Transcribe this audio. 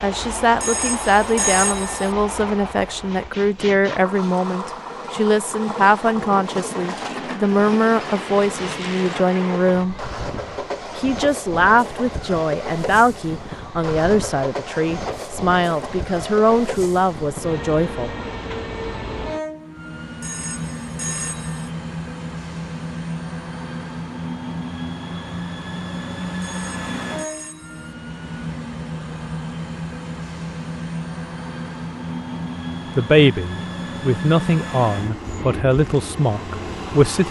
As she sat looking sadly down on the symbols of an affection that grew dearer every moment, she listened, half unconsciously, to the murmur of voices in the adjoining room. He just laughed with joy, and Balki, on the other side of the tree, smiled because her own true love was so joyful. The baby, with nothing on but her little smock, was sitting